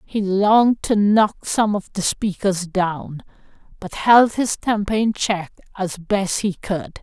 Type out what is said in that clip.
He longed to knock some of the speakers down, but held his temper in check as best he could.